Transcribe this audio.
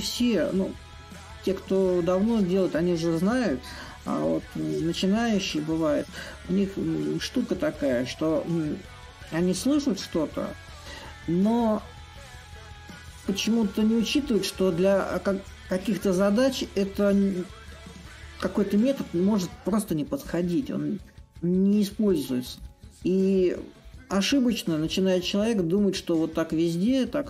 все, те, кто давно делает, они уже знают, а вот начинающие бывают, у них штука такая, что они слышат что-то, но почему-то не учитывают, что для каких-то задач это какой-то метод может просто не подходить, он не используется. И ошибочно начинает человек думать, что вот так везде, так